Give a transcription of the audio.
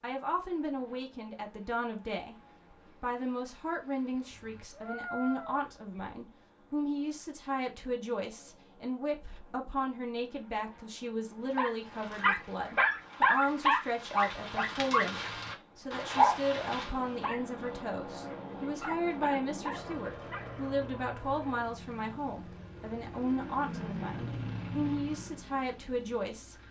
I have often been awakened at the dawn of day by the most heart-rending shrieks of an aunt of mine, whom he used to tie up to a joist and whip upon her naked back till she was literally covered with blood. Her arms were stretched up at their full length, so that she stood upon the ends of her toes. He was hired by a Mr. Stewart, who lived about 12 miles from my home, of an aunt of mine, whom he used to tie up to a joist